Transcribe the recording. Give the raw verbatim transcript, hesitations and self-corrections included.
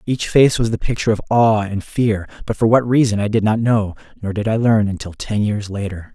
Each face was the picture of awe and fear, but for what reason I did not know, nor did I learn until ten years later.